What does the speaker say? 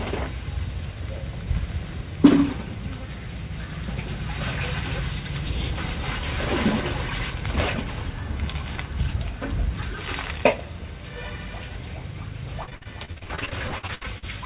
(no speech)